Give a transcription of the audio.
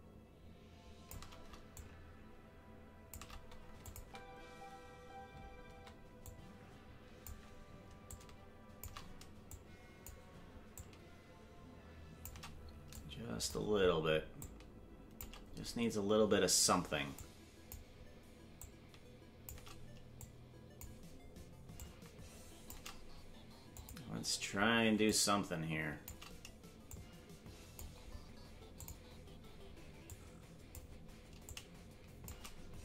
Just a little bit. Just needs a little bit of something. Let's try and do something here.